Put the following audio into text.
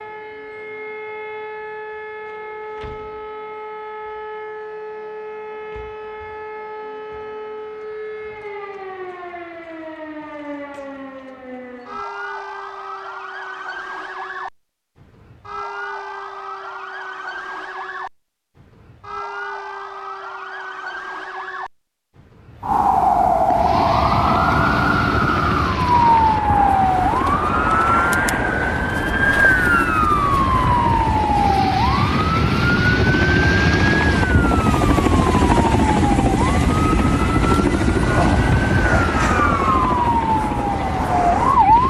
(no speech)